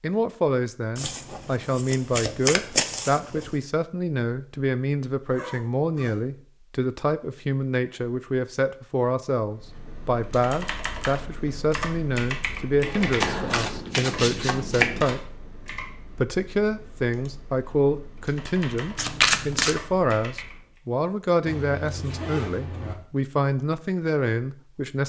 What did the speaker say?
In what follows then, I shall mean by good that which we certainly know to be a means of approaching more nearly to the type of human nature which we have set before ourselves, by bad that which we certainly know to be a hindrance to us in approaching the said type. Particular things I call contingent, in so far as, while regarding their essence only, we find nothing therein which necessarily